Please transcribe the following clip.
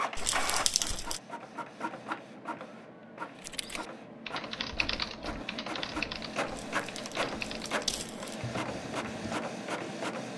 (no speech)